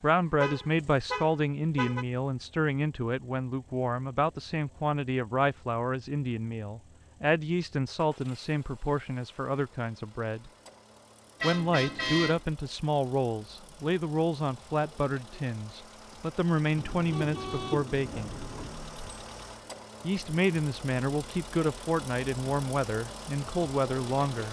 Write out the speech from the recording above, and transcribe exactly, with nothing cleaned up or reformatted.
Brown bread is made by scalding Indian meal and stirring into it, when lukewarm, about the same quantity of rye flour as Indian meal. Add yeast and salt in the same proportion as for other kinds of bread. When light, do it up into small rolls. Lay the rolls on flat buttered tins. Let them remain twenty minutes before baking. Yeast made in this manner will keep good a fortnight in warm weather, in cold weather longer.